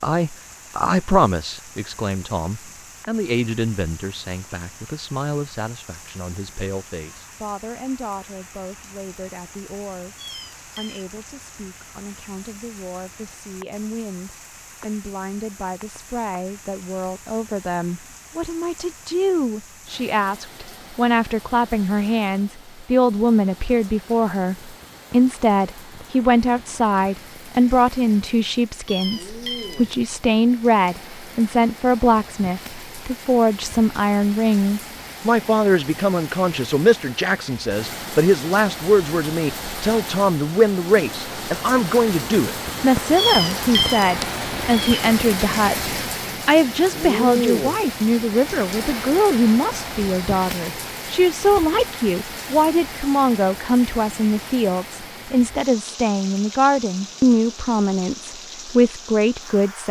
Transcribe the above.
I promise," exclaimed Tom, and the aged inventor sank back with a smile of satisfaction on his pale face. Father and daughter both labored at the oars, unable to speak on account of the roar of the sea and wind, and blinded by the spray that whirled over them. "What am I to do?" she asked, when after clapping her hands, the old woman appeared before her. Instead, he went outside and brought in 2 sheepskins, which he stained red and sent for a blacksmith to forge some iron rings. "My father has become unconscious, so Mr. Jackson says, but his last words were to me, 'Tell Tom to win the race,' and I'm going to do it." "Macillo," he said, as he entered the hut, "I have just beheld your wife near the river with a girl who must be your daughter. She is so like you. Why did Kumongo come to us in the fields, instead of staying in the garden?" New prominence, with great good sense.